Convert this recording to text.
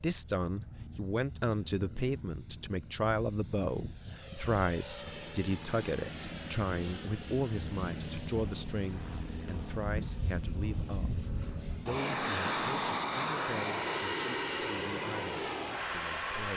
This done, he went onto the pavement to make trial of the bow. Thrice did he tug at it, trying with all his might to draw the string, and thrice he had to leave off, though he had hoped the string obeyed and shoot through the iron with great pleasure.